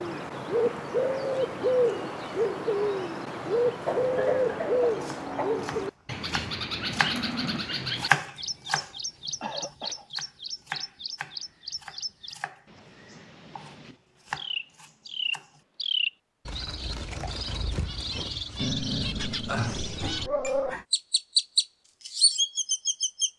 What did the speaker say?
(no speech)